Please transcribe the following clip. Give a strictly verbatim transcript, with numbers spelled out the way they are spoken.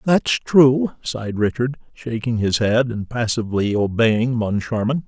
"That's true," sighed Richard, shaking his head and passively obeying Moncharmin.